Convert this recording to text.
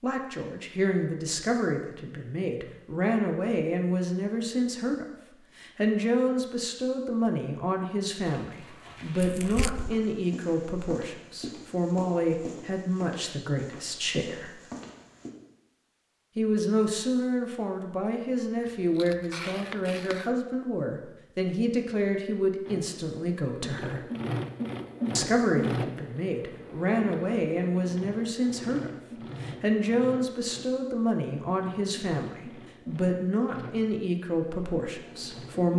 Black George, hearing the discovery that had been made, ran away and was never since heard of, and Jones bestowed the money on his family, but not in equal proportions, for Molly had much the greatest share. He was no sooner informed by his nephew where his daughter and her husband were than he declared he would instantly go to her. The discovery that had been made ran away and was never since heard of, and Jones bestowed the money on his family, but not in equal proportions, for